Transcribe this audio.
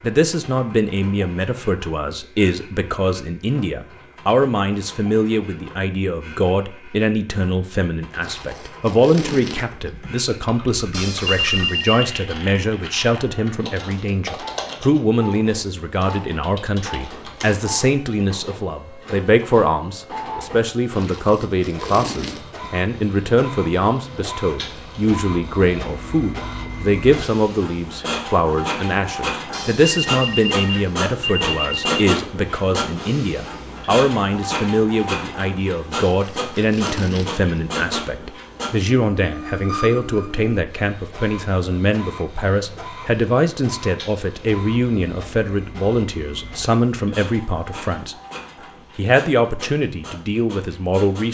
That this has not been a mere metaphor to us is because in India, our mind is familiar with the idea of God in an eternal feminine aspect. A voluntary captive, this accomplice of the insurrection rejoiced at a measure which sheltered him from every danger. True womanliness is regarded in our country as the saintliness of love. They beg for alms, especially from the cultivating classes, and in return for the alms bestowed, usually grain or food, they give some of the leaves, flowers, and ashes. That this has not been a mere metaphor to us is because in India, our mind is familiar with the idea of God in an eternal feminine aspect. The Girondins, having failed to obtain their camp of 20,000 men before Paris, had devised instead of it a reunion of Federate volunteers summoned from every part of France. He had the opportunity to deal with his moral